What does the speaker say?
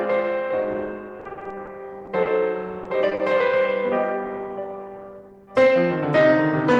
(no speech)